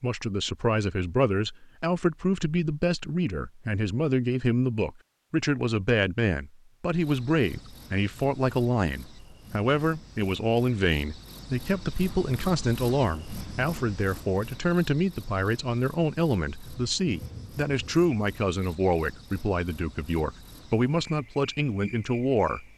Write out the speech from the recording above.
Much to the surprise of his brothers, Alfred proved to be the best reader, and his mother gave him the book. Richard was a bad man, but he was brave, and he fought like a lion. However, it was all in vain. They kept the people in constant alarm. Alfred, therefore, determined to meet the pirates on their own element, the sea. "That is true, my cousin of Warwick," replied the Duke of York, "but we must not plunge England into war.